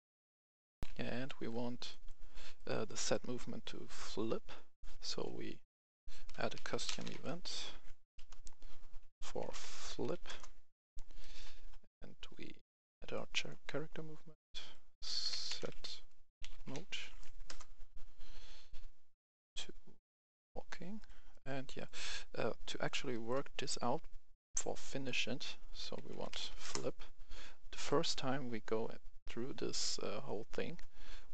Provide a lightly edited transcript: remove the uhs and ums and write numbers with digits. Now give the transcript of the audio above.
And we want the set movement to flip, so we add a custom event for flip, and we add our character movement set mode to walking. And yeah, to actually work this out for finish it, so we want flip. The first time we go through this whole thing,